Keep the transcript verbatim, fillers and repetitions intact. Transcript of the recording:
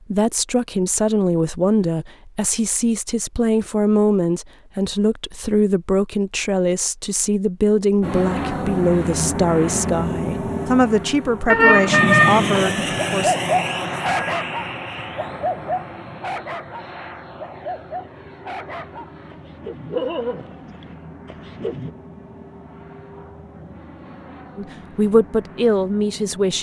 That struck him suddenly with wonder, as he ceased his playing for a moment and looked through the broken trellis to see the building black below the starry sky. Some of the cheaper preparations offered for... We would but ill meet his wish